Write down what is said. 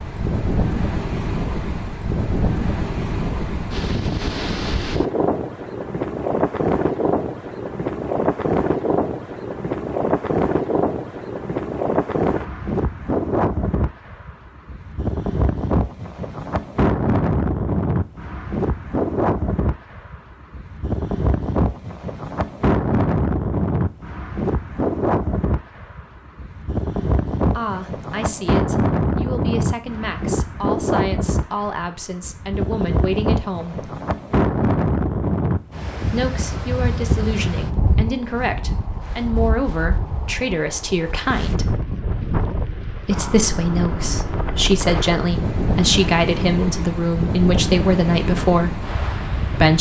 Ah, I see it. You will be a second Max, all science, all absence, and a woman waiting at home. Noakes, you are disillusioning, and incorrect, and moreover, traitorous to your kind. It's this way, Noakes, she said gently, as she guided him into the room in which they were the night before.